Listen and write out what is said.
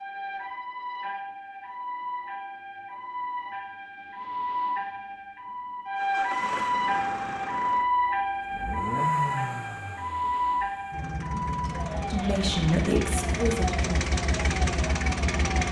Of the exquisite